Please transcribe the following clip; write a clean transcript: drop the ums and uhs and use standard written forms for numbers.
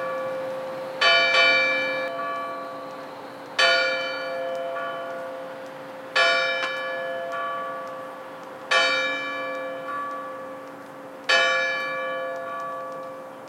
(no speech)